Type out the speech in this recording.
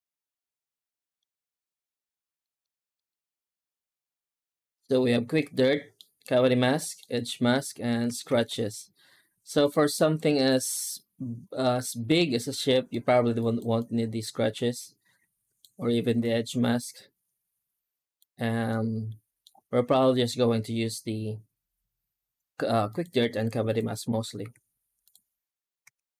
So we have quick dirt, cavity mask, edge mask, and scratches. So for something as big as a ship, you probably won't need these scratches or even the edge mask. We're probably just going to use the quick dirt and cavity mask mostly.